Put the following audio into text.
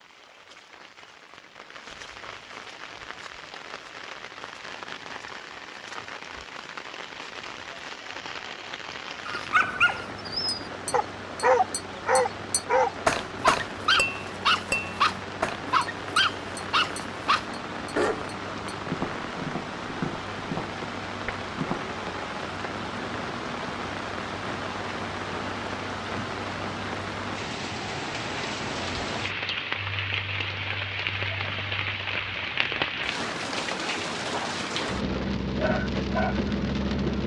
(no speech)